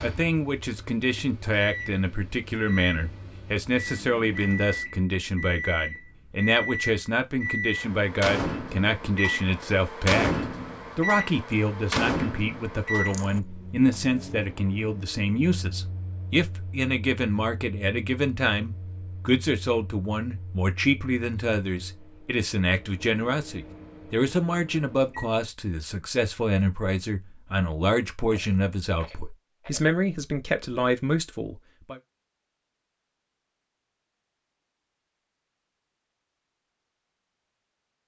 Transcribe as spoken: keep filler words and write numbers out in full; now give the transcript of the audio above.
A thing which is conditioned to act in a particular manner has necessarily been thus conditioned by God, and that which has not been conditioned by God cannot condition itself to act. The rocky field does not compete with the fertile one in the sense that it can yield the same uses. If in a given market at a given time goods are sold to one more cheaply than to others, it is an act of generosity. There is a margin above cost to the successful enterpriser on a large portion of his output. His memory has been kept alive most of all by